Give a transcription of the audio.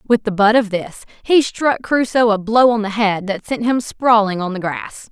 With the butt of this, he struck Crusoe a blow on the head that sent him sprawling on the grass.